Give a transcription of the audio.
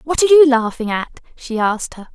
"What are you laughing at?" she asked her.